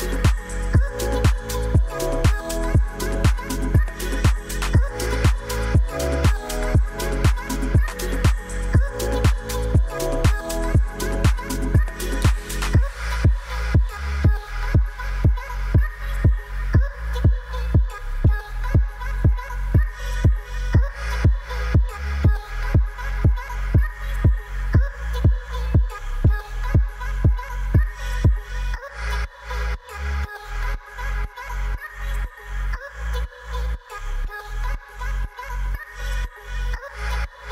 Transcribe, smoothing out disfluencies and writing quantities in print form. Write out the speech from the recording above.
(no speech)